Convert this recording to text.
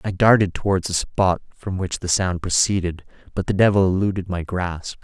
I darted towards the spot from which the sound proceeded, but the devil eluded my grasp.